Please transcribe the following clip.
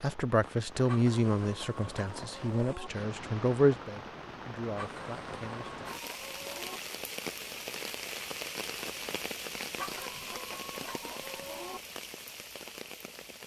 After breakfast, still musing on the circumstances, he went upstairs, turned over his bed, and drew out a flat canvas.